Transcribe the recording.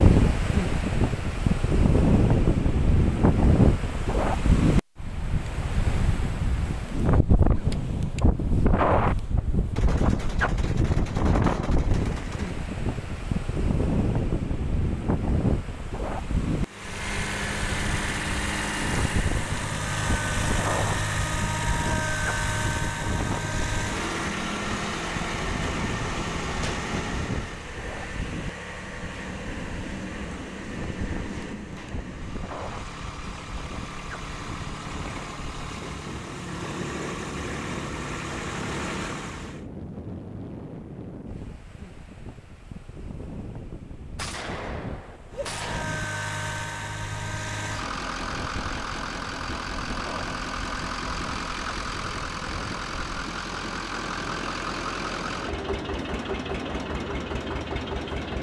(no speech)